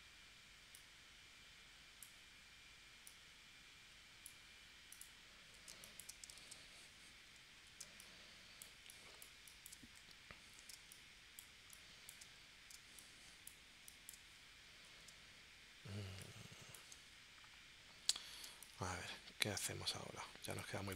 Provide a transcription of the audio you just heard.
A ver, ¿qué hacemos ahora? Ya nos queda muy